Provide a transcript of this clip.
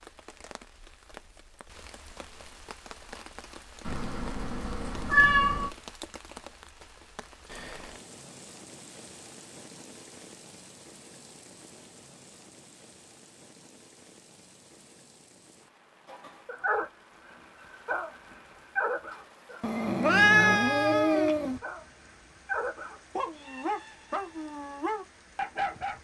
(no speech)